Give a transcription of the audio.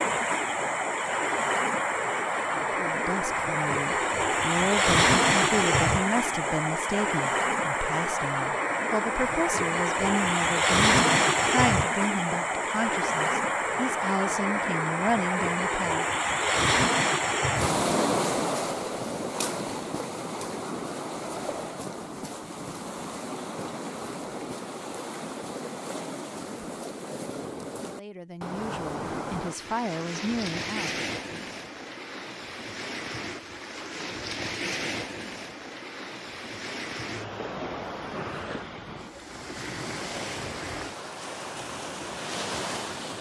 Dusk falling, the old lady concluded that he must have been mistaken, and passed on, while the professor was bending over Benito, trying to bring him back to consciousness. Miss Allison came running down the path. Later than usual, and his fire was nearly out.